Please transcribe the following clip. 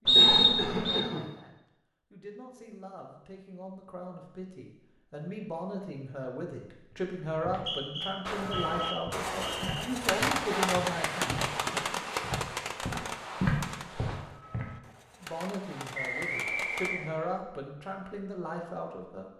who did not see love taking on the crown of pity, and me bonneting her with it, tripping her up and trampling the life out of her. You saw me putting on my hat. Bonneting her with it, tripping her up and trampling the life out of her.